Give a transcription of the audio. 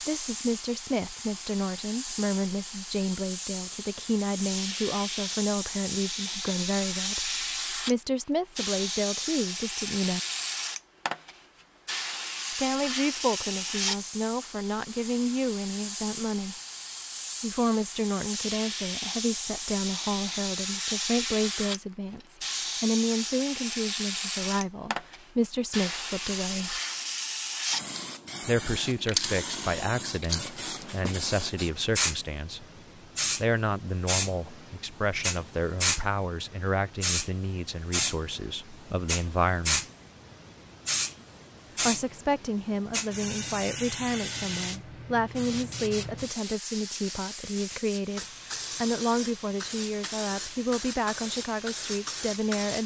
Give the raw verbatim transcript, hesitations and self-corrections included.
"This is Mister Smith, Mister Norton," murmured Missus Jane Blaisdell to the keen-eyed man, who also, for no apparent reason, had grown very red. "Mister Smith's a Blaisdell, too, just didn't you know?" "Stanley G. Fulton, if you must know, for not giving you any of that money." Before Mister Norton could answer, a heavy step down the hall heralded Mister Frank Blaisdell's advance, and in the ensuing confusion of his arrival, Mister Smith slipped away. Their pursuits are fixed by accident and necessity of circumstance. They are not the normal expression of their own powers interacting with the needs and resources of the environment. Are suspecting him of living in quiet retirement somewhere, laughing in his sleeve at the tempest in the teapot that he has created, and that long before the two years are up he will be back on Chicago streets, debonair and